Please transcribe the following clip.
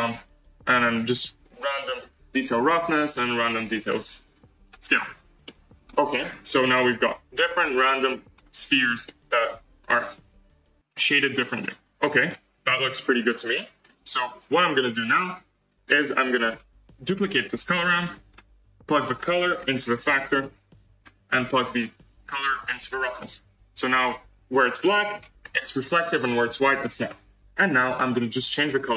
and then just random detail roughness and random details scale. Okay, so now we've got different random spheres that are shaded differently. Okay, that looks pretty good to me. So what I'm gonna do now is I'm gonna duplicate this color ramp, plug the color into the factor, and plug the color into the roughness. So now where it's black, it's reflective, and where it's white, it's not. And now I'm gonna just change the color